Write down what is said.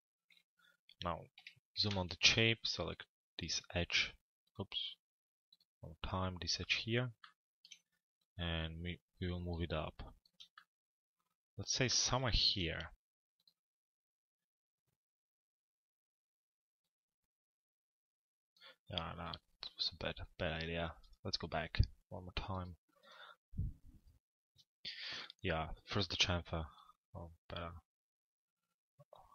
Now zoom on the shape, select this edge, one time this edge here, and we will move it up. Let's say somewhere here. Yeah, that was a bad idea. Let's go back one more time. Yeah, first the chamfer. Oh, better.